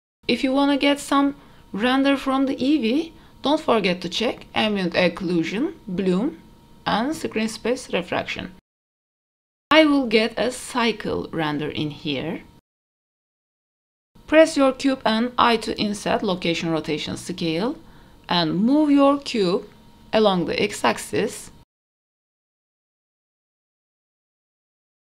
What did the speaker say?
If you want to get some render from the Eevee, don't forget to check ambient occlusion, bloom, and screen space refraction. I will get a cycle render in here. Press your cube and I to inset location rotation scale and move your cube along the x-axis.